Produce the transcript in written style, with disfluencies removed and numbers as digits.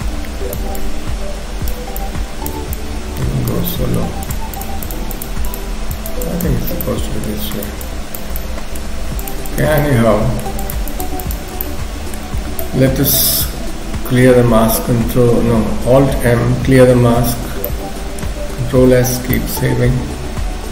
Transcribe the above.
Tengo solo. What is supposed to be this way? Okay, anyhow, let us clear the mask. Alt M, clear the mask. Control S, keep saving.